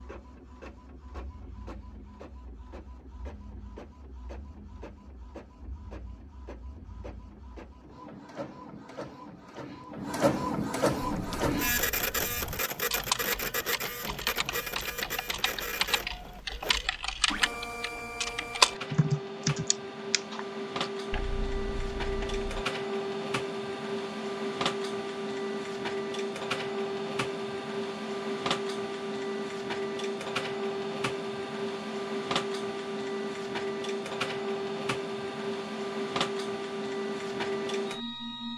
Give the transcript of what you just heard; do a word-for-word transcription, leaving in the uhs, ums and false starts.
(no speech)